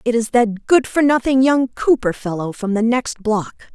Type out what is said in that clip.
It is that good-for-nothing young Cooper fellow from the next block.